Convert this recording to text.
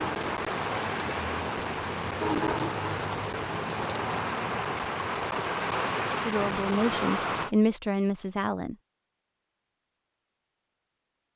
Considerable emotion in Mr. and Mrs. Allen.